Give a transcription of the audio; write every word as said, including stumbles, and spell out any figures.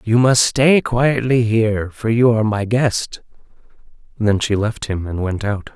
You must stay quietly here, for you are my guest." Then she left him and went out.